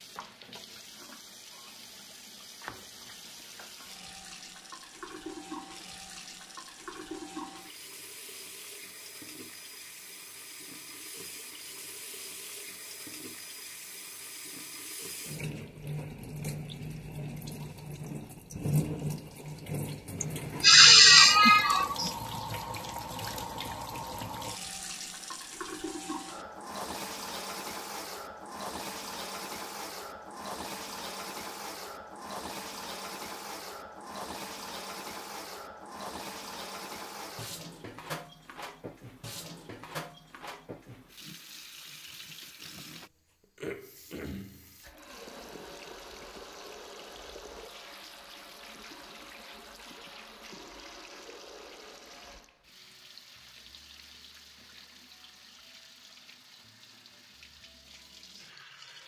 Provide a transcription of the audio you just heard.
(no speech)